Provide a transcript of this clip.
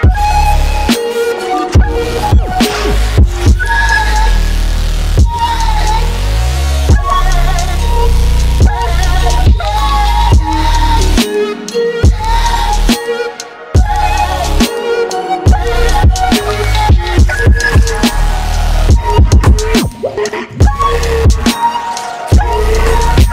(no speech)